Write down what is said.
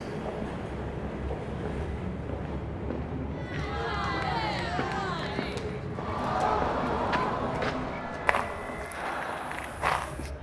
(no speech)